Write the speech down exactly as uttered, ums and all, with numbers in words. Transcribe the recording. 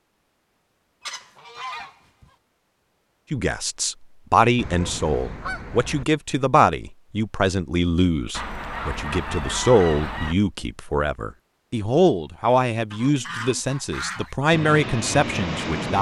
You guests, body and soul. What you give to the body, you presently lose. What you give to the soul, you keep forever. Behold, how I have used the senses, the primary conceptions which thou